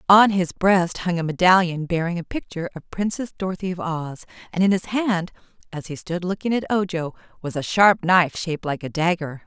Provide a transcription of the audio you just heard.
On his breast hung a medallion bearing a picture of Princess Dorothy of Oz, and in his hand, as he stood looking at Ojo, was a sharp knife shaped like a dagger.